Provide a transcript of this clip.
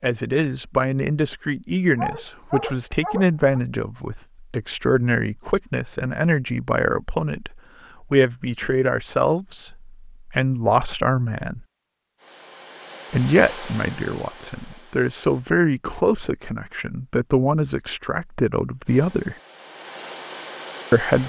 as it is by an indiscreet eagerness, which was taken advantage of with extraordinary quickness and energy by our opponent. We have betrayed ourselves and lost our man. And yet, my dear Watson, there is so very close a connection that the one is extracted out of the other. There had